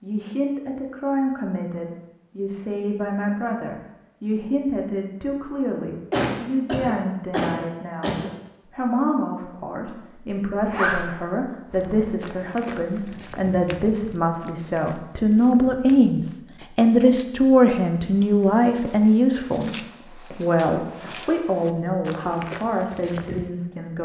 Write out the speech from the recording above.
You hint at a crime committed, you say, by my brother. You hint at it too clearly. You daren't deny it now." Her mamma, of course, impresses on her that this is her husband, and that this must be so, to nobler aims, and restore him to new life and usefulness. Well, we all know how far such dreams can go.